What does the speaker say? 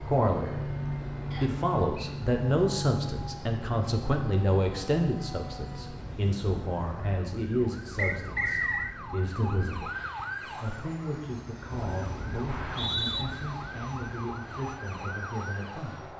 Corollary. It follows that no substance, and consequently no extended substance, insofar as it is substance, is divisible. A thing which is the cause both of the essence and of the existence of a given effect